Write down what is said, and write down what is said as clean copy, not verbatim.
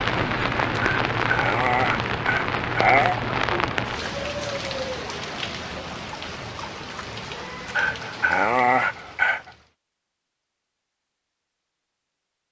(no speech)